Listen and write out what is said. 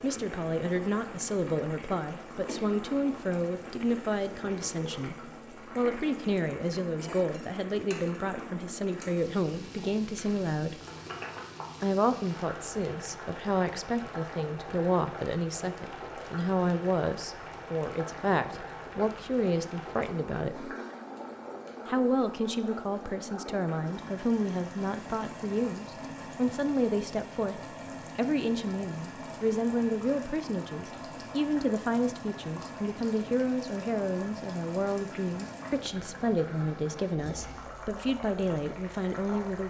Mr. Polly uttered not a syllable in reply, but swung to and fro with dignified condescension, while a pretty canary, as yellow as gold, that had lately been brought from his sunny prairie at home, began to sing aloud. I have often thought since of how I expected the thing to go off at any second, and how I was, for its fact, more curious than frightened about it. How well can she recall persons to our mind of whom we have not thought for years, when suddenly they step forth, every inch a man, resembling the real personages, even to the finest features, and become the heroes or heroines of our world of dreams. Rich and splendid land it is given us, but viewed by daylight we find only where the